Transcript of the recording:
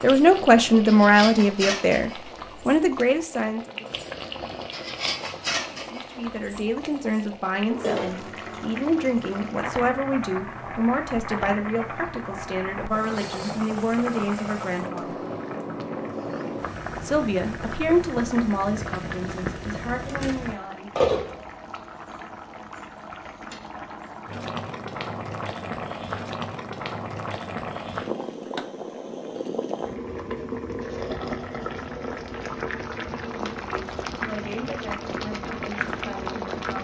There was no question of the morality of the affair. One of the greatest signs seems to be that our daily concerns of buying and selling, eating and drinking, whatsoever we do, were more tested by the real practical standard of our religion than they were in the days of our grandfather. Sylvia, appearing to listen to Molly's confidences, was hearkening in reality.